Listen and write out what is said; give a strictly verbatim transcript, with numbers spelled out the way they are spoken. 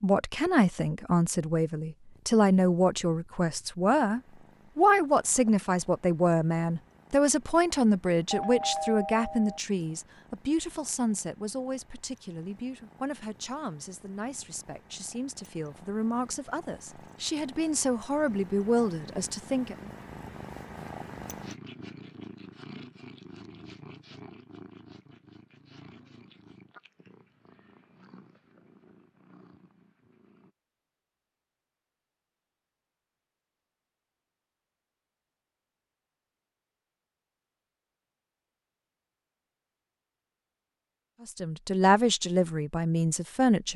"What can I think," answered Waverley, "till I know what your requests were?" "Why, what signifies what they were, man? There was a point on the bridge at which, through a gap in the trees, a beautiful sunset was always particularly beautiful. One of her charms is the nice respect she seems to feel for the remarks of others. She had been so horribly bewildered as to think it. Accustomed to lavish delivery by means of furniture.